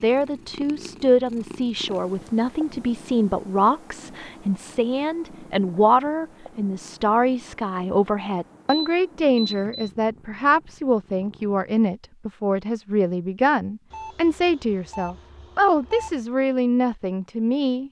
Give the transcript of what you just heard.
There the two stood on the seashore with nothing to be seen but rocks and sand and water and the starry sky overhead. One great danger is that perhaps you will think you are in it before it has really begun, and say to yourself, "Oh, this is really nothing to me."